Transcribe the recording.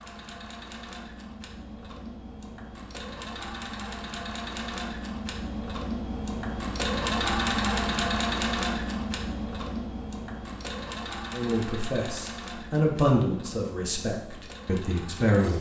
I will profess an abundance of respect at the experiment.